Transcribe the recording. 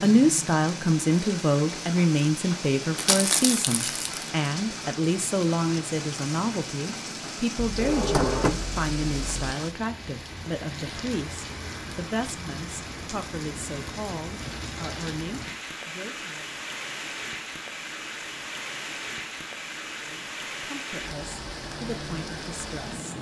A new style comes into vogue and remains in favor for a season, and, at least so long as it is a novelty, people very generally find the new style attractive. But of the fleece, the vestments, properly so called, are earning great comfortless to the point of distress.